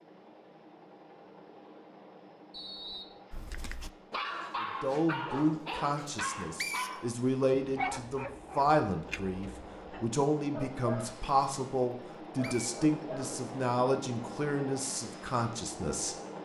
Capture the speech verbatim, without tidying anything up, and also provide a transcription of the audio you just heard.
The dull blue consciousness is related to the violent grief, which only becomes possible through distinctness of knowledge and clearness of consciousness.